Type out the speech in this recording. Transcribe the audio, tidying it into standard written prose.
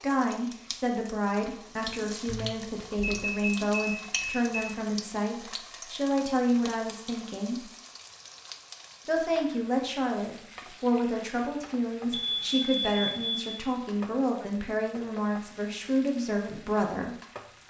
"Guy," said the bride, after a few minutes had faded the rainbow and turned them from its sight, "shall I tell you what I was thinking?" "No, thank you, let Charlotte," for with her troubled feelings she could better answer talking girls than parry the remarks of her shrewd observant brother.